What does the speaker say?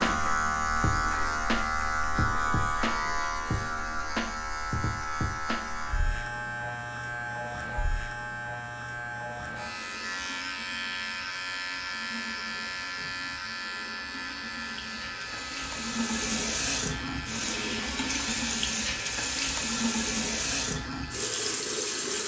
(no speech)